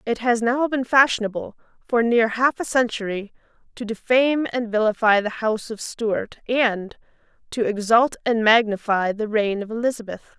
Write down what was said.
It has now been fashionable for near half a century to defame and vilify the House of Stuart, and to exalt and magnify the reign of Elizabeth.